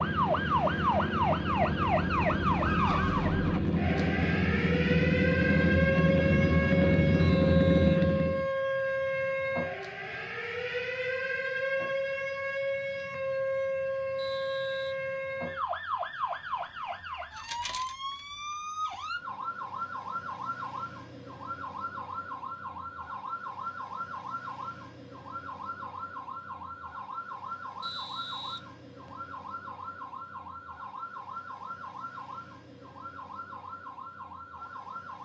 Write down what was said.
(no speech)